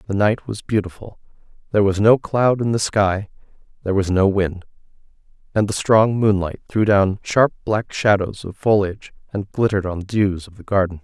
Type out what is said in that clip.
The night was beautiful. There was no cloud in the sky. There was no wind. And the strong moonlight threw down sharp black shadows of foliage and glittered on the dews of the garden.